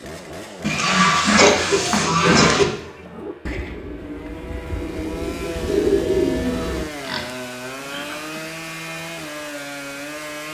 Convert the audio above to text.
(no speech)